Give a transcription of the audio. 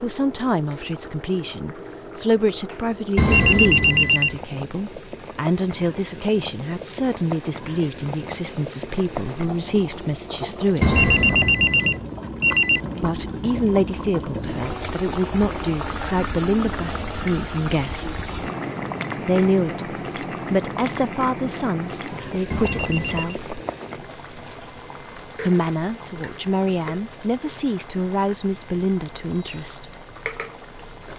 For some time after its completion, Slowbridge had privately disbelieved in the Atlantic cable, and until this occasion had certainly disbelieved in the existence of people who received messages through it. But even Lady Theobald felt that it would not do to slight Belinda Bassett's niece and guess. They knew it, but as their father's sons, they acquitted themselves. Her manner towards Marianne never ceased to arouse Miss Belinda to interest.